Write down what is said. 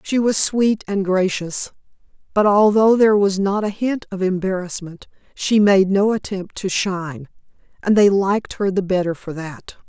She was sweet and gracious, but although there was not a hint of embarrassment, she made no attempt to shine, and they liked her the better for that.